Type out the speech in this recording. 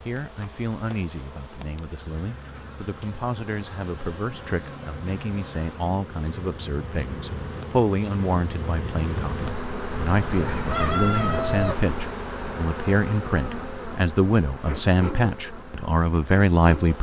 Here I feel uneasy about the name of this lily, for the compositors have a perverse trick of making me say all kinds of absurd things, wholly unwarranted by plain copy, and I fear that the lily of Sam Pinch will appear in print as the widow of Sam Patch, are of a very lively